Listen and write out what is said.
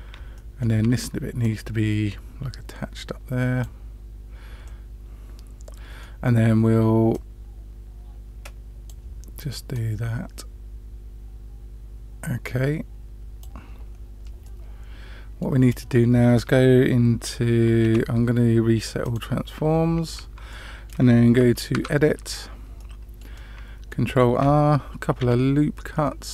And then this bit needs to be like attached up there. And then we'll just do that. Okay. What we need to do now is go into, I'm going to reset all transforms, and then go to edit, Control R, a couple of loop cuts.